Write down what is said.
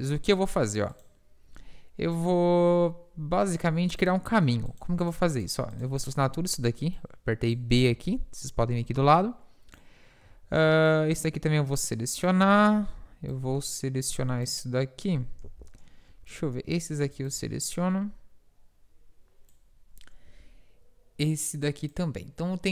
o que eu vou fazer, ó? Eu vou basicamente criar um caminho. Como que eu vou fazer isso? Ó, eu vou selecionar tudo isso daqui. Apertei B aqui. Vocês podem ver aqui do lado. Esse daqui também eu vou selecionar. Eu vou selecionar esse daqui. Deixa eu ver. Esses aqui eu seleciono. Esse daqui também. Então eu tenho